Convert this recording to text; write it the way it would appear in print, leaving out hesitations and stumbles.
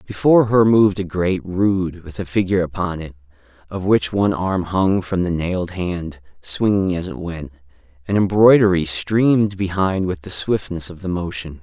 Before her moved a great rood with a figure upon it, of which one arm hung from the nailed hand, swinging as it went. An embroidery streamed behind with the swiftness of the motion.